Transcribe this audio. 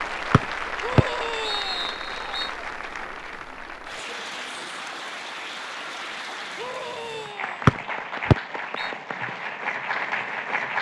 (no speech)